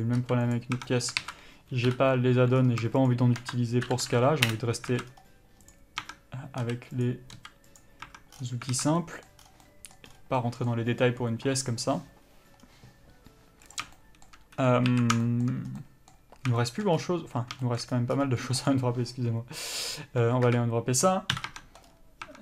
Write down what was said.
Le même problème avec une pièce, j'ai pas les add-ons et j'ai pas envie d'en utiliser pour ce cas-là. J'ai envie de rester avec les outils simples, pas rentrer dans les détails pour une pièce comme ça. Il nous reste plus grand chose, enfin il nous reste quand même pas mal de choses à unwrapper, excusez-moi. On va aller unwrapper ça.